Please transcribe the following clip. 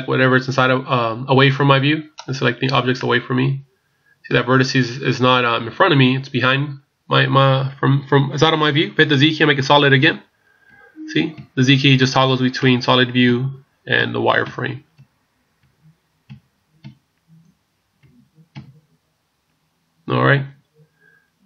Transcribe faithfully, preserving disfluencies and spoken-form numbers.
whatever's inside of, um, away from my view and selecting objects away from me. See that vertices is not um, in front of me, it's behind my, my from, from it's out of my view. Hit the Z key and make it solid again. See, the Z key just toggles between solid view and the wireframe. Alright.